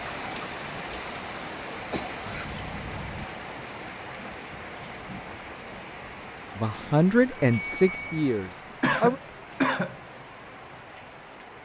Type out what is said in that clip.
106 years.